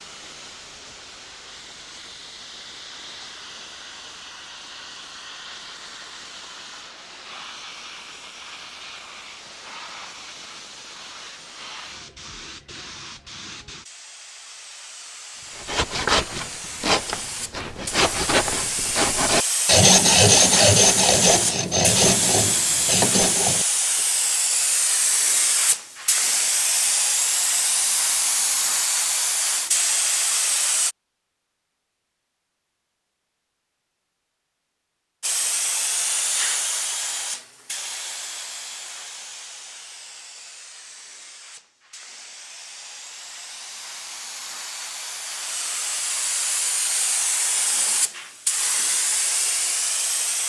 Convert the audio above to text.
(no speech)